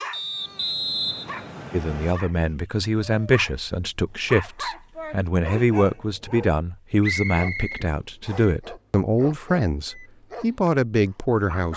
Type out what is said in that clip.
than the other men because he was ambitious and took shifts, and when heavy work was to be done, he was the man picked out to do it. Some old friends. He bought a big porterhouse